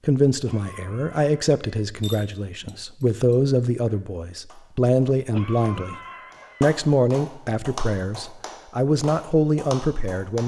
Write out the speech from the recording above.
Convinced of my error, I accepted his congratulations, with those of the other boys, blandly and blindly. Next morning, after prayers, I was not wholly unprepared when